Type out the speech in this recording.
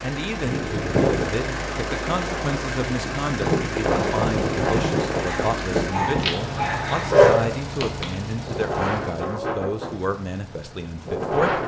and even, if warranted, if the consequences of misconduct would be confined to the vicious or thoughtless individual, ought society to abandon to their own guidance those who were manifestly unfit for it?